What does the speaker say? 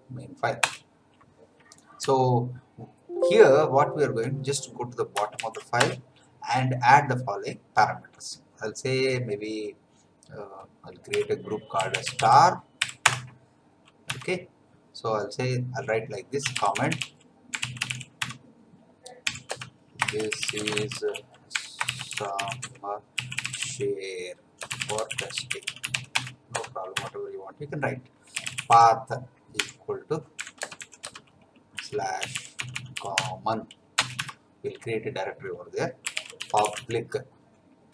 main file. So here what we are going to just go to the bottom of the file and add the following parameters. I'll say maybe I'll create a group called a star. Okay, so I'll write like this comment. This is some share for testing. No problem, whatever you want you can write. Path equal to /common. We'll create a directory over there. Public